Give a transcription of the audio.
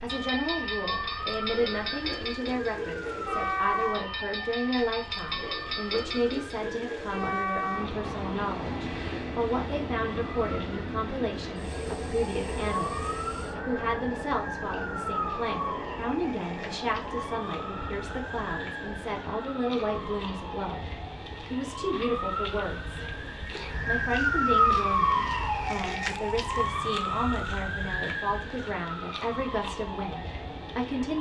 As a general rule, they admitted nothing into their records except either what occurred during their lifetime, and which may be said to have come under their own personal knowledge, or what they found recorded in the compilations of previous animals, who had themselves followed the same plan. Now and again, a shaft of sunlight would pierce the clouds and set all the little white blooms aglow. It was too beautiful for words. My friend Puding joined me, and, at the risk of seeing all my paraphernalia fall to the ground at every gust of wind, I continued